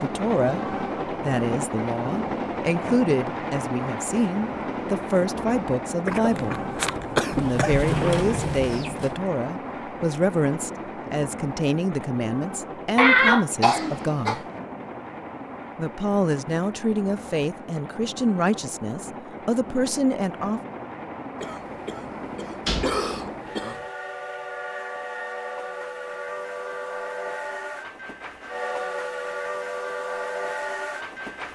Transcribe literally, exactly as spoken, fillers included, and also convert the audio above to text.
The Torah, that is, the law, included, as we have seen, the first five books of the Bible. From the very earliest days, the Torah was reverenced as containing the commandments and promises of God. But Paul is now treating of faith and Christian righteousness of the person and office.